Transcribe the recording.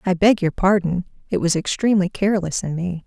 I beg your pardon. It was extremely careless in me.